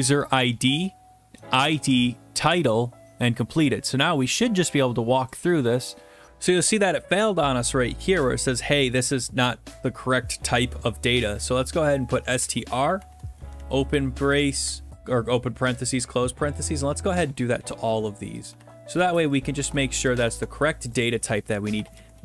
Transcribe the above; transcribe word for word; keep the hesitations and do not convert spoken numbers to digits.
user I D, I D, title, and completed. So now we should just be able to walk through this. So you'll see that it failed on us right here where it says, hey, this is not the correct type of data. So let's go ahead and put str, open brace, or open parentheses, close parentheses, and let's go ahead and do that to all of these. So that way we can just make sure that's the correct data type that we need.